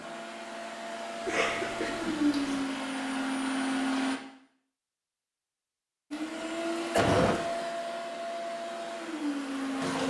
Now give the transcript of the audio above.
(no speech)